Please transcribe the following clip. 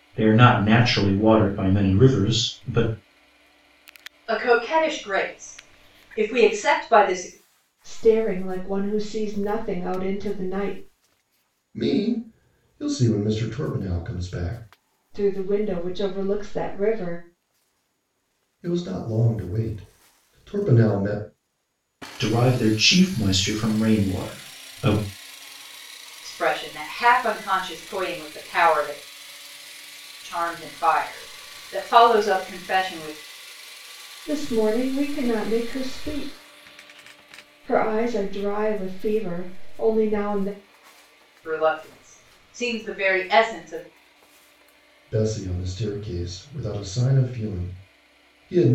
They are not naturally watered by many rivers, but... A coquettish grace. If we accept by this... Staring like one who sees nothing out into the night. Me? You'll see when Mr. Torpenhow comes back. Through the window which overlooks that river. It was not long to wait. Torpenhow derive their chief moisture from rainwater. Expression, that half-unconscious toying with the power that charms and fires, that follows up confession with... This morning we cannot make her speak. Her eyes are dry with fever, only now and then. Reluctance seems the very essence of... Bessie on the staircase, without a sign of feeling.